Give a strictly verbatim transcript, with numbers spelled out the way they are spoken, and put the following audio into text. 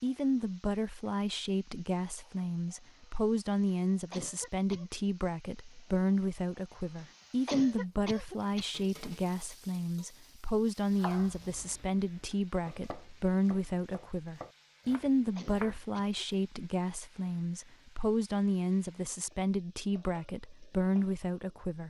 Even the butterfly-shaped gas flames posed on the ends of the suspended T-bracket burned without a quiver. Even the butterfly-shaped gas flames posed on the ends of the suspended T-bracket burned without a quiver. Even the butterfly-shaped gas flames posed on the ends of the suspended T-bracket burned without a quiver.